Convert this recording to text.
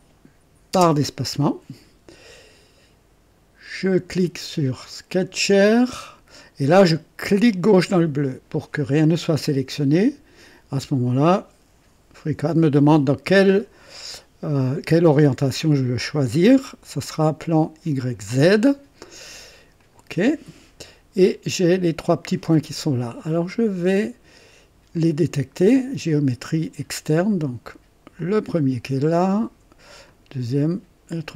barre d'espacement. Je clique sur Sketcher et là je clique gauche dans le bleu pour que rien ne soit sélectionné. À ce moment-là, FreeCAD me demande dans quelle orientation je veux choisir. Ça sera plan YZ. OK. Et j'ai les 3 petits points qui sont là. Alors je vais les détecter. Géométrie externe, donc le premier qui est là, deuxième, et le troisième.